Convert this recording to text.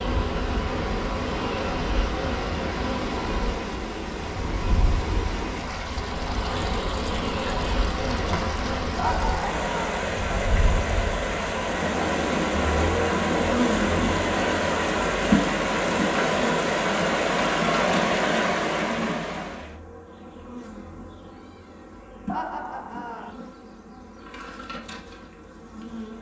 (no speech)